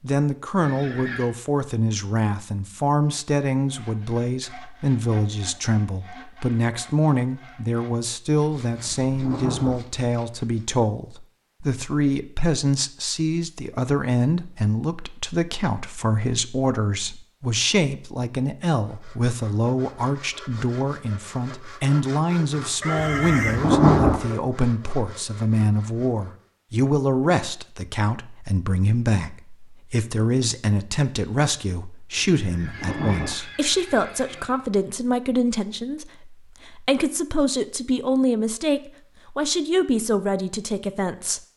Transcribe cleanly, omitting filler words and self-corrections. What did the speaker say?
Then the colonel would go forth in his wrath, and farmsteadings would blaze, and villages tremble. But next morning there was still that same dismal tale to be told. The 3 peasants seized the other end and looked to the Count for his orders. Was shaped like an L, with a low arched door in front and lines of small windows like the open ports of a man of war. You will arrest the Count and bring him back. If there is an attempt at rescue, shoot him at once. If she felt such confidence in my good intentions, and could suppose it to be only a mistake, why should you be so ready to take offense?